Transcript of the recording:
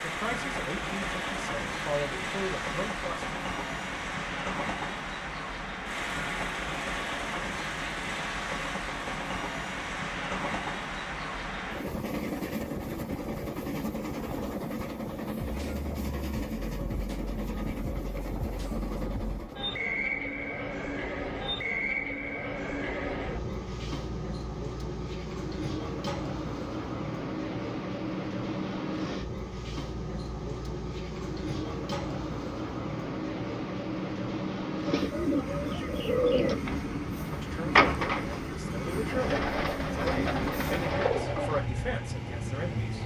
The crisis of 1857 followed a period of great prosperity. For a defense against their enemies.